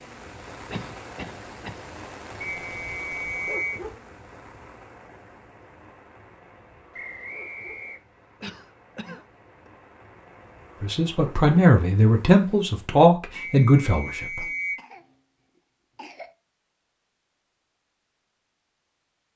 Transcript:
But primarily they were temples of talk and good fellowship.